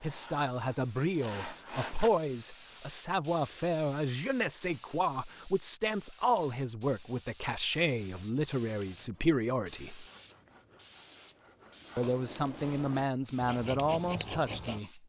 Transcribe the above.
His style has a brio, a poise, a savoir-faire, a je ne sais quoi, which stamps all his work with the cachet of literary superiority. There was something in the man's manner that almost touched me.